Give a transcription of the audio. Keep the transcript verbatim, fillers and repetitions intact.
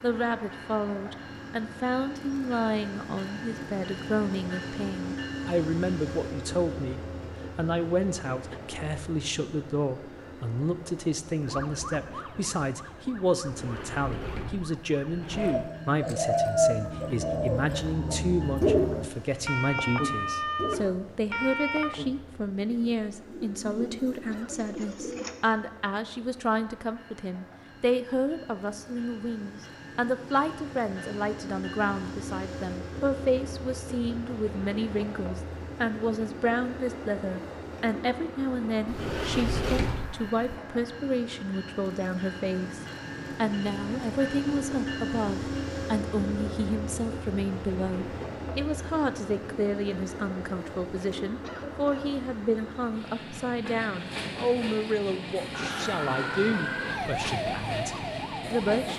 The rabbit followed, and found him lying on his bed groaning with pain. I remembered what you told me, and I went out, carefully shut the door, and looked at his things on the step. Besides, he wasn't an Italian, he was a German Jew. My besetting sin is imagining too much and forgetting my duties. So they herded their sheep for many years in solitude and sadness. And as she was trying to comfort him, they heard a rustling of wings, and the flight of wrens alighted on the ground beside them. Her face was seamed with many wrinkles, and was as brown as leather, and every now and then she stopped to wipe the perspiration which rolled down her face. And now everything was up above, and only he himself remained below. It was hard to think clearly in his uncomfortable position, for he had been hung upside down. "Oh, Marilla, what shall I do?" questioned Annette. The birch